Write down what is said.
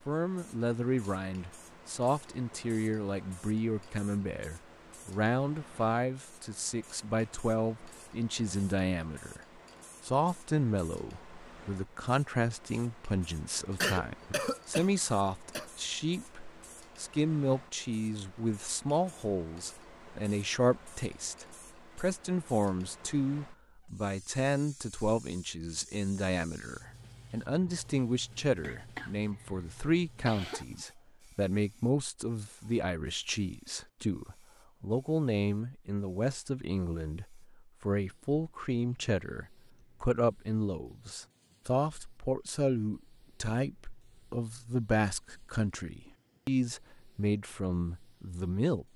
Firm, leathery rind, soft interior like brie or camembert, round 5 to 6 by 12 inches in diameter, soft and mellow with the contrasting pungence of thyme. Semi-soft, sheep, skim milk cheese with small holes and a sharp taste. Pressed in forms 2 by 10 to 12 inches in diameter. An undistinguished cheddar named for the 3 counties that make most of the Irish cheese. 2. Local name in the west of England for a full cream cheddar put up in loaves. Soft Port Salut type of the Basque country. Cheese made from the milk